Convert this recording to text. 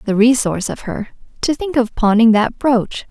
the resource of her, to think of pawning that brooch.